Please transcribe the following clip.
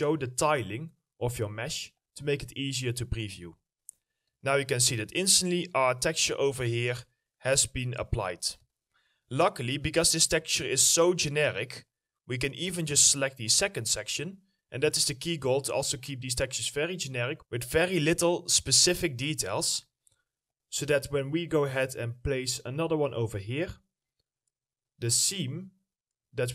show the tiling of your mesh to make it easier to preview. Now you can see that instantly our texture over here has been applied. Luckily, because this texture is so generic, we can even just select the second section, and that is the key goal, to also keep these textures very generic with very little specific details, so that when we go ahead and place another one over here, the seam